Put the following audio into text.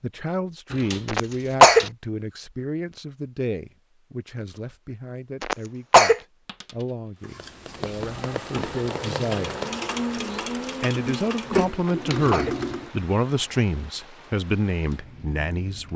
The child's dream is a reaction to an experience of the day which has left behind it a regret, a longing, or an unfulfilled desire. And it is out of compliment to her that one of the streams has been named Nanny's River.